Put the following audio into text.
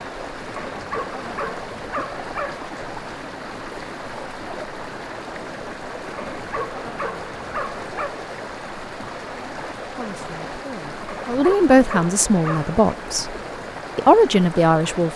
Holding in both hands a small leather box. The origin of the Irish wolf